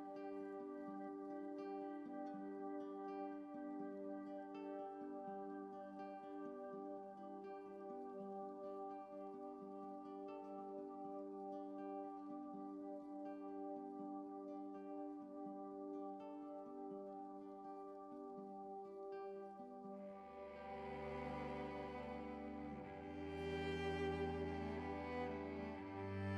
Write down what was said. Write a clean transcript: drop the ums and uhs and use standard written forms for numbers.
(no speech)